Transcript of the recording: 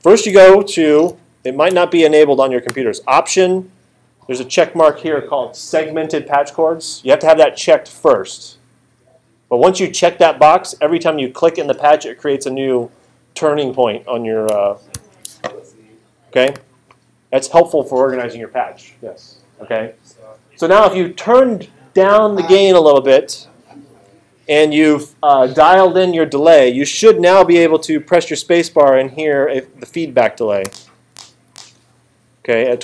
First you go to, it might not be enabled on your computers, Option, there's a check mark here called Segmented Patch Cords. You have to have that checked first. But once you check that box, every time you click in the patch, it creates a new turning point on your, okay? That's helpful for organizing your patch, yes, okay? So now if you turned down the gain a little bit and you've dialed in your delay, you should now be able to press your spacebar and hear the feedback delay. Okay, at